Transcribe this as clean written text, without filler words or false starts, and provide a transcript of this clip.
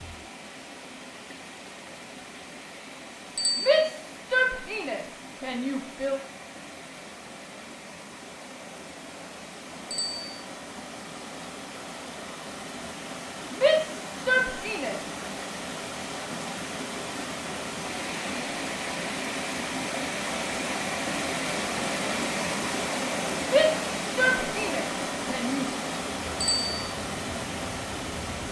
Mr. Penis, can you fill... Mr. Penis!